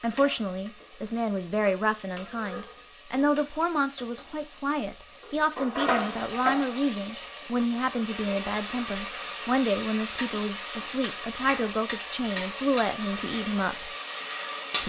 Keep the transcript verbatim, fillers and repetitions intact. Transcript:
Unfortunately, this man was very rough and unkind, and though the poor monster was quite quiet, he often beat him without rhyme or reason when he happened to be in a bad temper. One day, when this keeper was asleep, a tiger broke its chain and flew at him to eat him up.